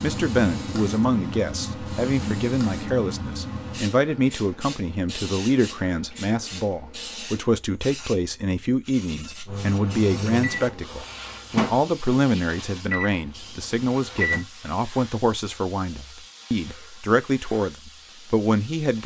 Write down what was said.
Mr. Bennet, who was among the guests, having forgiven my carelessness, invited me to accompany him to the Liederkranz masked ball, which was to take place in a few evenings, and would be a grand spectacle. When all the preliminaries had been arranged, the signal was given, and off went the horses for Wyandotte, indeed, directly toward them. But when he had